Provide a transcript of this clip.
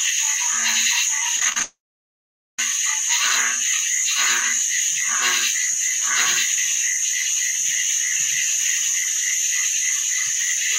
(no speech)